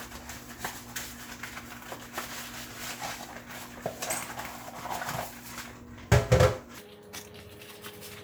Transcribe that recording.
(no speech)